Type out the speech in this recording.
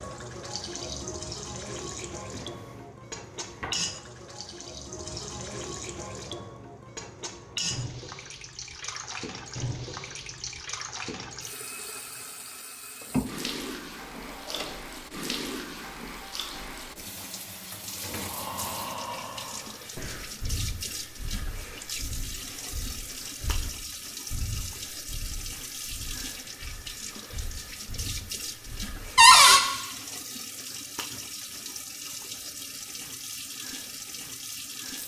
(no speech)